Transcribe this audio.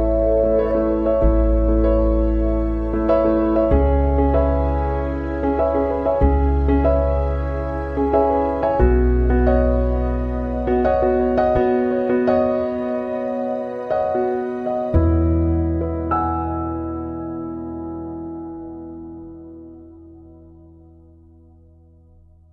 (no speech)